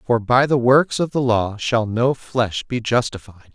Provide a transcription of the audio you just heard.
For by the works of the law shall no flesh be justified,